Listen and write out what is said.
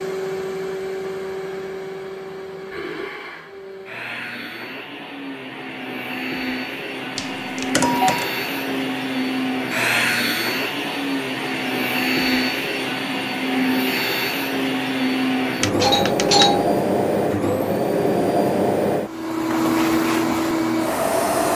(no speech)